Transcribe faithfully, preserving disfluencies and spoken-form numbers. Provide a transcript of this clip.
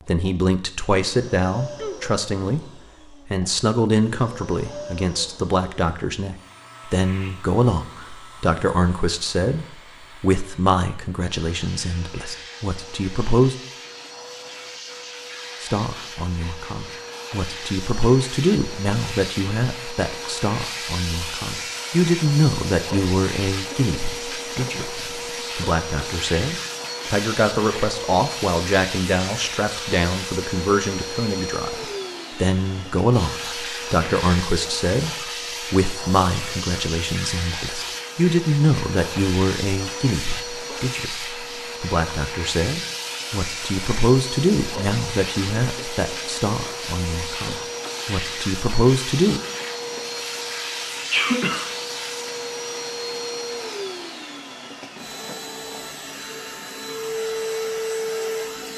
Then he blinked twice at Dal, trustingly, and snuggled in comfortably against the Black Doctor's neck. "Then go along," Doctor Arnquist said, "with my congratulations and blessing. What do you propose?" Star on your comet. What do you propose to do now that you have that star on your comet? You didn't know that you were a guinea pig, did you? The Black Doctor said. Tiger got the request off while Jack and Dal strapped down for the conversion to Koenig Drive. "Then go along," Doctor Arnquist said, "with my congratulations and blessing. You didn't know that you were a guinea pig, did you?" The Black Doctor said. What do you propose to do now that you have that star on your comet? What do you propose to do?